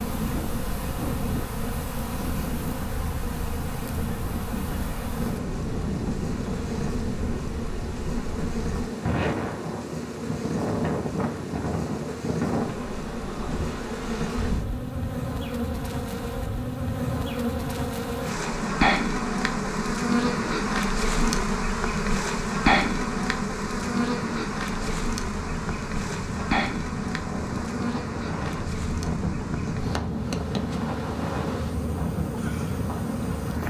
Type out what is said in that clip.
(no speech)